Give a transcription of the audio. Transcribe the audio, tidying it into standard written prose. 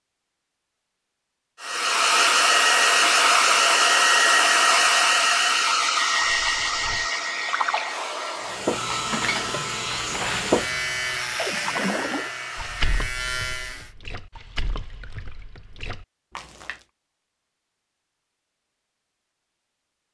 (no speech)